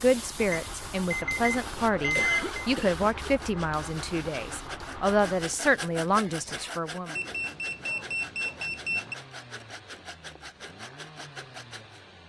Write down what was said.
good spirits, and with a pleasant party, you could have walked 50 miles in 2 days, although that is certainly a long distance for a woman.